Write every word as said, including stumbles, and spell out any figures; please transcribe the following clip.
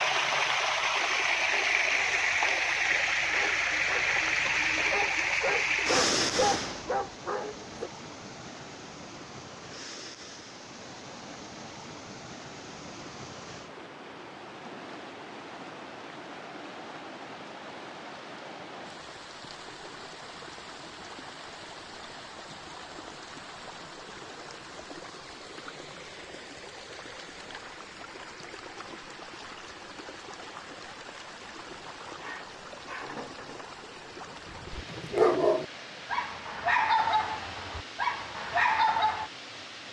(no speech)